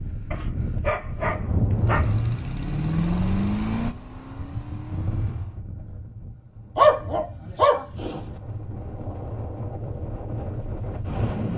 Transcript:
(no speech)